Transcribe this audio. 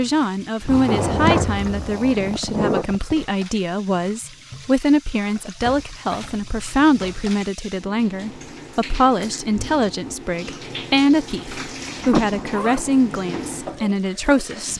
Jean, of whom it is high time that the reader should have a complete idea, was, with an appearance of delicate health and a profoundly premeditated languor, a polished, intelligent sprig, and a thief, who had a caressing glance and an atrocious